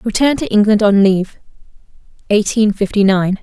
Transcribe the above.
Returned to England on leave. 1859.